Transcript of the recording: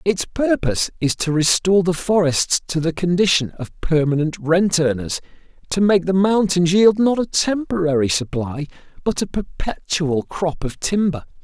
Its purpose is to restore the forests to the condition of permanent rent earners, to make the mountains yield not a temporary supply, but a perpetual crop of timber.